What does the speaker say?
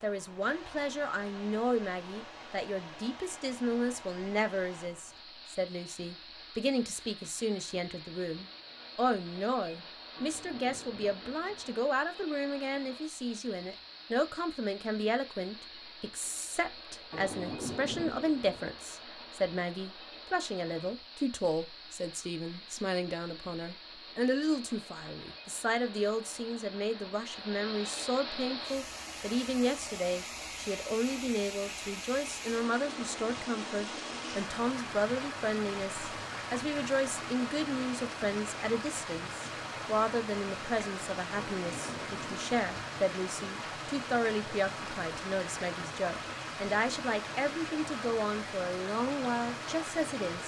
There is one pleasure I know, Maggie, that your deepest dismalness will never resist, said Lucy, beginning to speak as soon as she entered the room. Oh no, Mr. Guest will be obliged to go out of the room again if he sees you in it. No compliment can be eloquent, except as an expression of indifference, said Maggie, flushing a little. Too tall, said Stephen, smiling down upon her, and a little too fiery. The sight of the old scenes had made the rush of memory so painful that even yesterday she had only been able to rejoice in her mother's restored comfort and Tom's brotherly friendliness, as we rejoice in good news of friends at a distance, rather than in the presence of a happiness which we share, said Lucy, too thoroughly preoccupied to notice Maggie's joke. And I should like everything to go on for a long while just as it is,